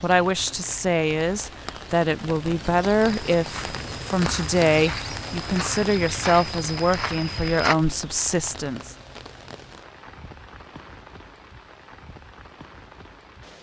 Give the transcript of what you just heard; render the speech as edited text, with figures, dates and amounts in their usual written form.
What I wish to say is that it will be better if, from today, you consider yourself as working for your own subsistence.